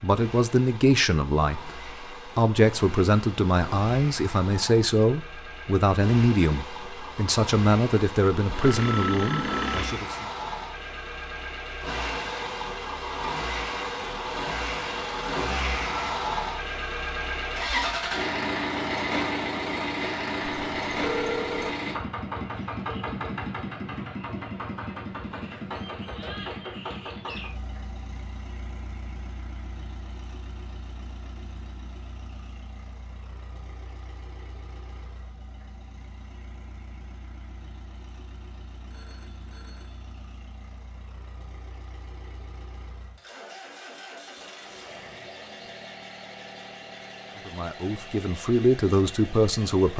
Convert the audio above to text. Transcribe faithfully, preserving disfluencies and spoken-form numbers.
but it was the negation of light. Objects were presented to my eyes, if I may say so, without any medium, in such a manner that if there had been a prism in the room, I should have seen... my oath given freely to those two persons who were